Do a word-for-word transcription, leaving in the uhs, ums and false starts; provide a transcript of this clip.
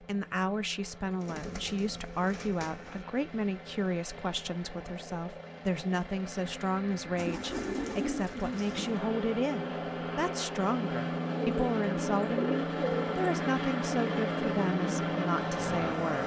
In the hours she spent alone, she used to argue out a great many curious questions with herself. There's nothing so strong as rage, except what makes you hold it in. That's stronger. People are insulting you. There is nothing so good for them as not to say a word.